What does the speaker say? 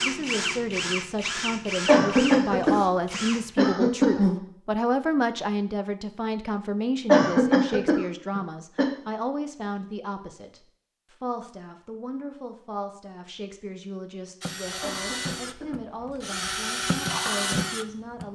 This is asserted with such confidence and repeated by all as indisputable truth. But however much I endeavored to find confirmation of this in Shakespeare's dramas, I always found the opposite. Falstaff, the wonderful Falstaff, Shakespeare's eulogists record, has him at all events, so that he is not a